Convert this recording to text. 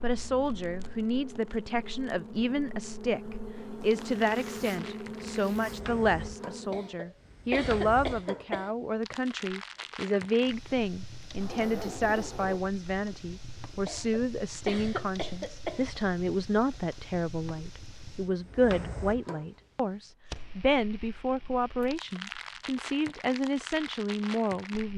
But a soldier who needs the protection of even a stick is to that extent so much the less a soldier. Here the love of the cow or the country is a vague thing intended to satisfy one's vanity or soothe a stinging conscience. This time it was not that terrible light. It was good white light. Force, bend before cooperation, conceived as an essentially moral movement.